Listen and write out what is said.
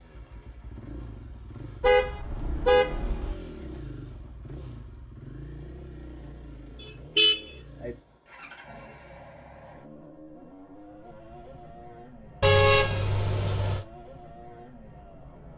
I